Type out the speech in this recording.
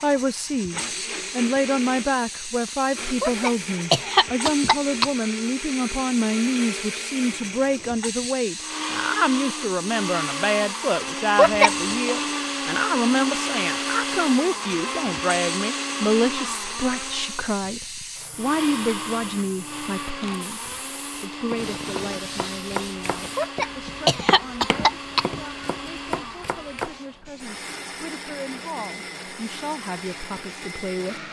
I was seized and laid on my back where 5 people held me, a young colored woman leaping upon my knees which seemed to break under the weight. I'm used to remembering a bad foot which I've had for years, and I remember saying, I'll come with you, don't drag me. Malicious sprite, she cried, why do you begrudge me my pain, the greatest delight of my lonely life? The stretched on prisoners present, Whitaker and Hall. You shall have your puppets to play with.